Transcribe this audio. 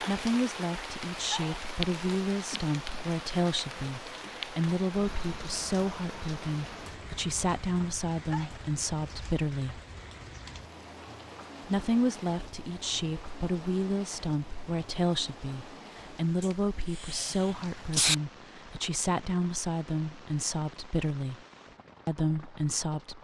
Nothing was left to each shape but a wheeler's stump where a tail should be, and Little Bo Peep was so heartbroken that she sat down beside them and sobbed bitterly. Nothing was left to each shape but a wee little stump where a tail should be, and Little Bo Peep was so heartbroken that she sat down beside them and sobbed bitterly.